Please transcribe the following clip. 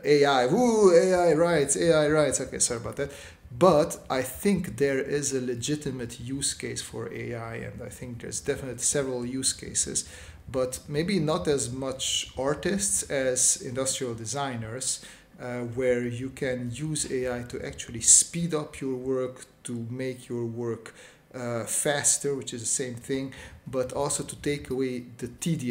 AI, woo, AI rights. Okay, sorry about that. But I think there is a legitimate use case for AI, and I think there's definitely several use cases, but maybe not as much artists as industrial designers, where you can use AI to actually speed up your work, to make your work faster, which is the same thing, but also to take away the tedious